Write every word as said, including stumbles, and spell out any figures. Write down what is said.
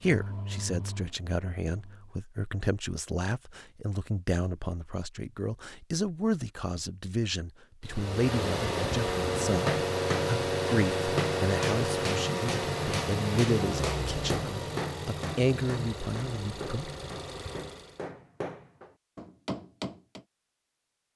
"Here," she said, stretching out her hand with her contemptuous laugh and looking down upon the prostrate girl, "is a worthy cause of division between a lady mother and a gentleman's son. Of grief in a house where she is admitted as a kitchen. Of anger and repine when you cook.